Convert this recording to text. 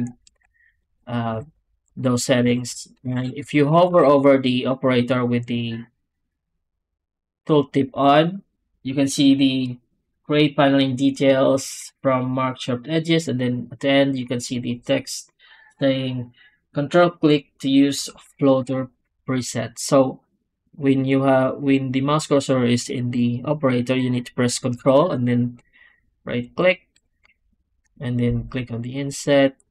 those settings. And if you hover over the operator with the tooltip on, you can see the create paneling details from mark sharp edges, and then at the end you can see the text saying control-click to use floater preset. So when the mouse cursor is in the operator, you need to press control and then right click and then click on the inset,